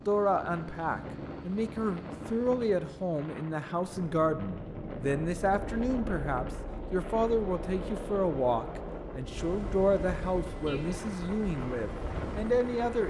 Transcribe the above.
Thora unpack and make her thoroughly at home in the house and garden. Then this afternoon, perhaps, your father will take you for a walk and show Dora the house where Mrs. Ewing lived and any other